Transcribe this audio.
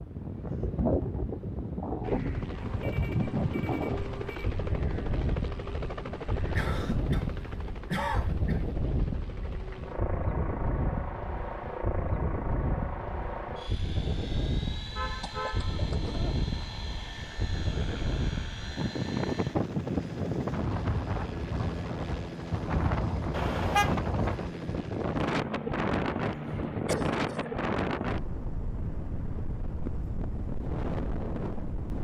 (no speech)